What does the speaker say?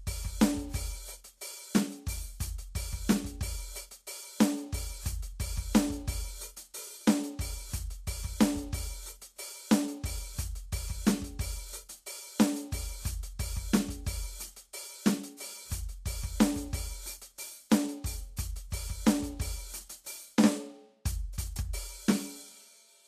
(no speech)